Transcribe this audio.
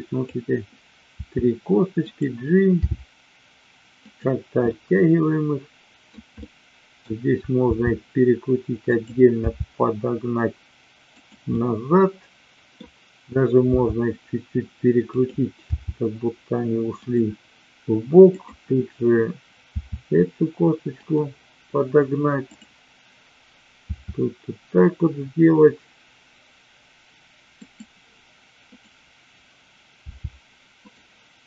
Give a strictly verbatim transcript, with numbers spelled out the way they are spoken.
Вот эти три косточки, G. Как-то оттягиваем их. Здесь можно их перекрутить отдельно, подогнать назад. Даже можно их чуть-чуть перекрутить, как будто они ушли в бок. Тут же эту косточку подогнать. Тут вот так вот сделать.